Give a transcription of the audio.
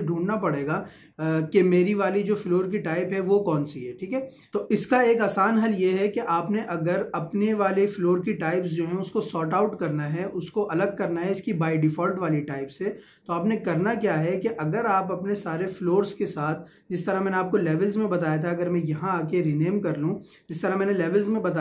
ढूंढना पड़ेगा कि मेरी वाली जो फ्लोर की टाइप है वो कौन सी है। ठीक है, तो इसका एक आसान हल ये है कि आपने अगर अपने वाले फ्लोर की टाइप्स जो हैं उसको सॉर्ट आउट करना है, उसको अलग करना है इसकी बाय डिफ़ॉल्ट वाली टाइप से, तो आपने करना क्या है कि अगर आप अपने सारे फ्लोर्स के साथ, जिस तरह मैंने आपको लेवल्स में बताया था, अगर मैं यहाँ आके रीनेम कर लूँ, जिस तरह मैंने लेवल्स में बताया